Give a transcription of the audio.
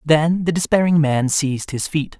Then the despairing man seized his feet.